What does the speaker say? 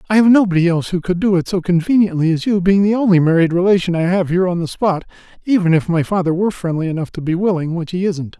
I have nobody else who could do it so conveniently as you, being the only married relation I have here on the spot, even if my father were friendly enough to be willing, which he isn't.